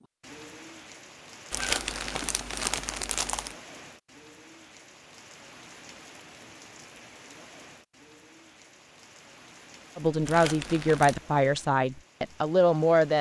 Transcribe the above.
And drowsy figure by the fireside. A little more than